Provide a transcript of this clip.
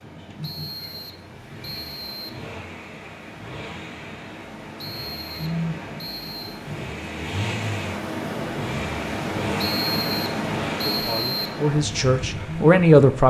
Or his church, or any other property.